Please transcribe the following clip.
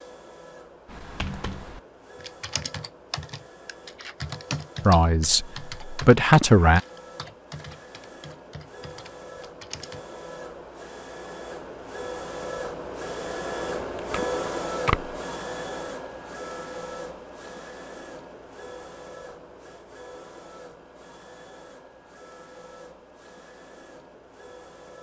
Rise. But Hatteras